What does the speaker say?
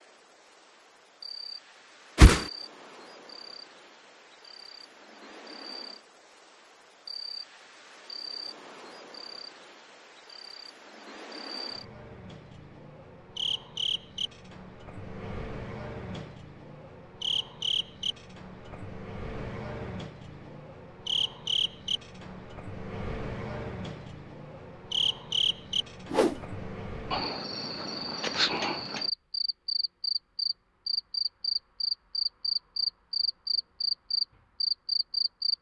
(no speech)